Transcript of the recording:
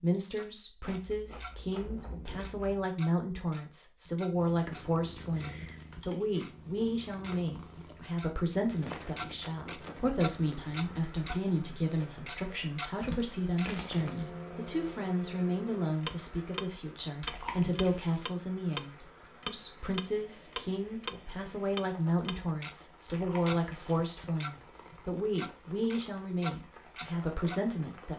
Ministers, princes, kings will pass away like mountain torrents, civil war like a forest flame. But we shall remain. I have a presentiment that we shall." Porthos, meantime, asked D'Artagnan to give him his instructions how to proceed on his journey. The two friends remained alone to speak of the future and to build castles in the air. Princes, kings will pass away like mountain torrents, civil war like a forest flame. But we shall remain. I have a presentiment that